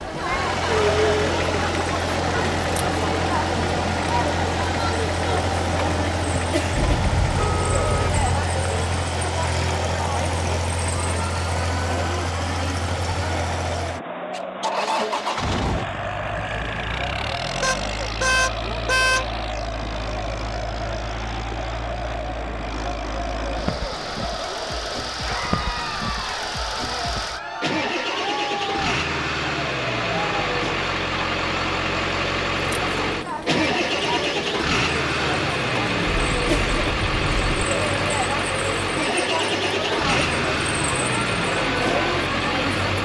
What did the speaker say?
(no speech)